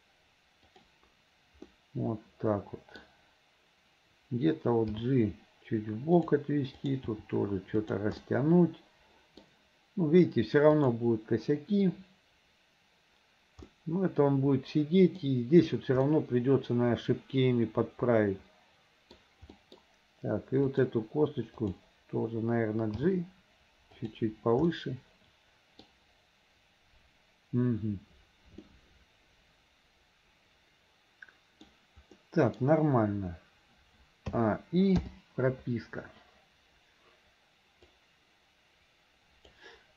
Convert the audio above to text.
Вот так вот. Где-то вот G чуть в бок отвести. Тут тоже что-то растянуть. Ну, видите, все равно будут косяки. Но это он будет сидеть. И здесь вот все равно придется на ошибке ими подправить. Так, и вот эту косточку тоже, наверное, G. Чуть-чуть повыше. Угу. Так, нормально. И прописка.